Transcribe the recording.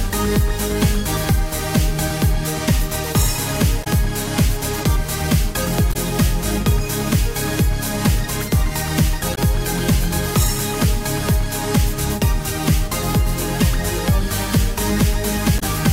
(no speech)